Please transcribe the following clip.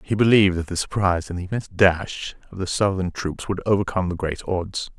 He believed that the surprise and the immense dash of the Southern troops would overcome the great odds.